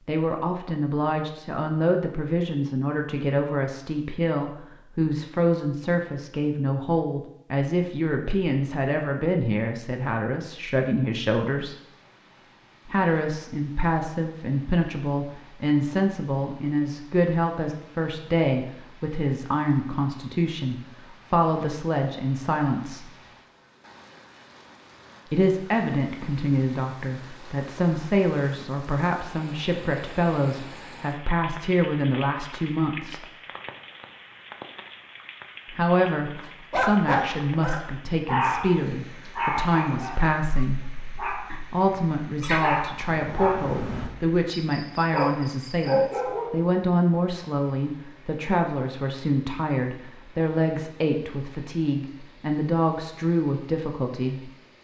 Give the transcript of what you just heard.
They were often obliged to unload the provisions in order to get over a steep hill whose frozen surface gave no hold. "As if Europeans had ever been here," said Hatteras, shrugging his shoulders. Hatteras, impassive, impenetrable, insensible, in as good health as the first day, with his iron constitution, followed the sledge in silence. "It is evident," continued the doctor, "that some sailors, or perhaps some shipwrecked fellows, have passed here within the last 2 months. However, some action must be taken speedily. The time was passing." Altamont resolved to try a porthole through which he might fire on his assailants. They went on more slowly. The travellers were soon tired, their legs ached with fatigue, and the dogs drew with difficulty.